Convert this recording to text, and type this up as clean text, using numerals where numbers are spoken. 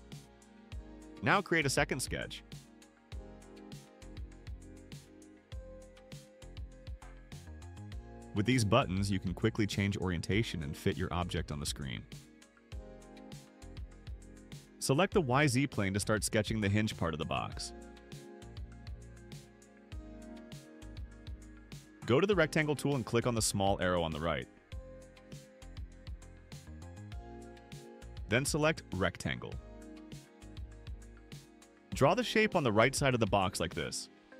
Now create a second sketch. With these buttons, you can quickly change orientation and fit your object on the screen. Select the YZ plane to start sketching the hinge part of the box. Go to the rectangle tool and click on the small arrow on the right. Then select Rectangle. Draw the shape on the right side of the box like this.